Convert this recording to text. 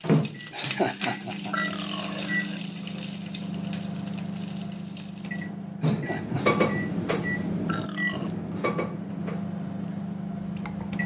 (no speech)